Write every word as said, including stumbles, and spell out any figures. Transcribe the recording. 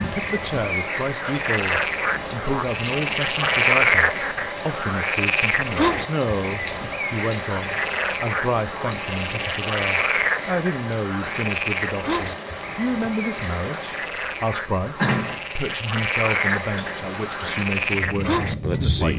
He took the chair with thrice due forward, and pulled out an old-fashioned cigar-case, offering it to his companion. "Don't know," he went on, as Bryce thanked him and took a cigar. "I didn't know you'd finished with the doctor. Do you remember this marriage?" asked Bryce, perching himself on the bench at which the shoemaker was working. "Let us see.